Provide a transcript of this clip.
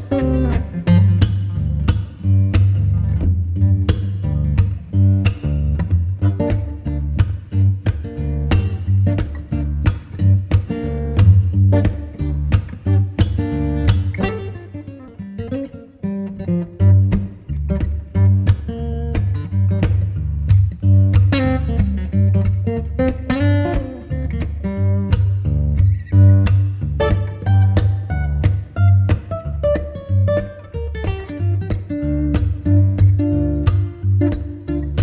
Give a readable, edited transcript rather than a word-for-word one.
(no speech)